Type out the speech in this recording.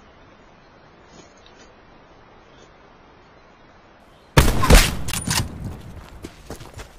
(no speech)